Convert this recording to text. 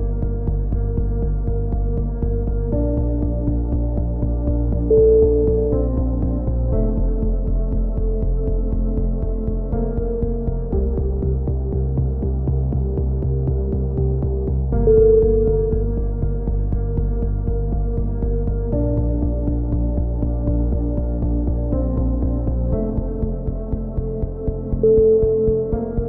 (no speech)